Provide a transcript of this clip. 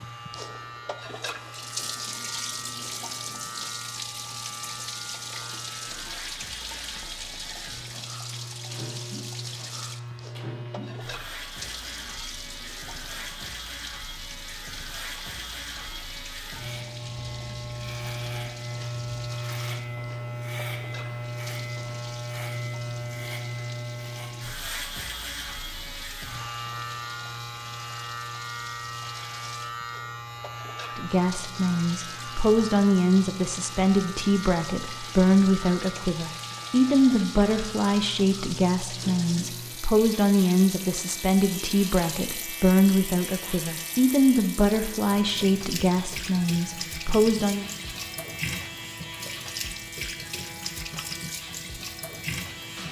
Gas flames, posed on the ends of the suspended T-bracket, burned without a quiver. Even the butterfly-shaped gas flames, posed on the ends of the suspended T-bracket, burned without a quiver. Even the butterfly-shaped gas flames, posed on the